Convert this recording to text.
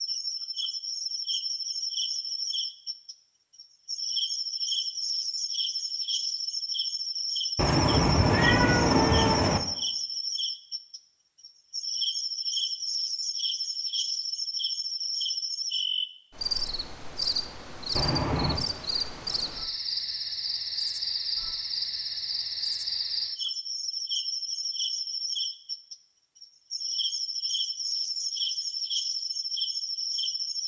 (no speech)